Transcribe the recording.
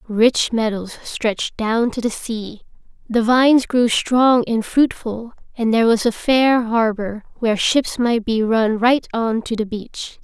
Rich meadows stretched down to the sea. The vines grew strong and fruitful, and there was a fair harbor where ships might be run right on to the beach.